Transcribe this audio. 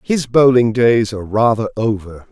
His bowling days are rather over.